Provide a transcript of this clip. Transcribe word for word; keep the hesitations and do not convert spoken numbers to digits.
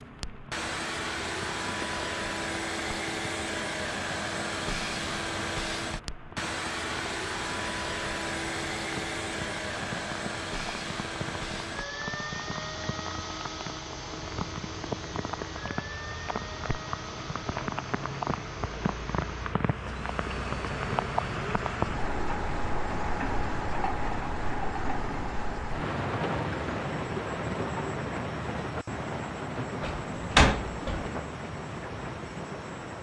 (no speech)